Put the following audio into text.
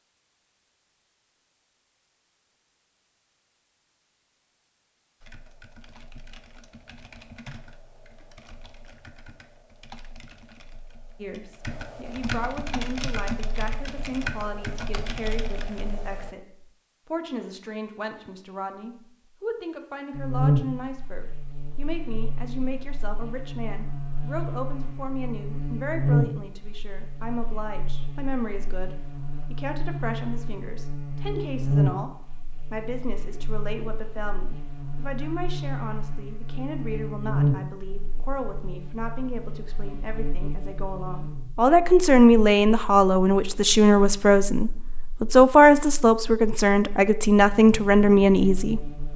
Years, yet he brought with him into life exactly the same qualities he had carried with him in his exit. Fortune is a strange wench, Mr. Rodney. Who would think of finding her lodged in an iceberg? You make me, as you make yourself, a rich man. The world opens before me anew, and very brilliantly, to be sure. I am obliged. My memory is good." He counted afresh on his fingers. 10 cases in all. My business is to relate what befell me. If I do my share honestly, the candid reader will not, I believe, quarrel with me for not being able to explain everything as I go along. All that concerned me lay in the hollow in which the schooner was frozen, but so far as the slopes were concerned I could see nothing to render me uneasy.